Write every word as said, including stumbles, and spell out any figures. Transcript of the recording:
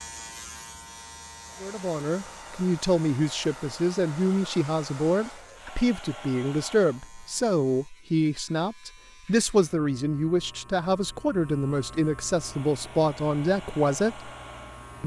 Word of honor, can you tell me whose ship this is and whom she has aboard? Appeared to being disturbed. So, he snapped, this was the reason you wished to have us quartered in the most inaccessible spot on deck, was it?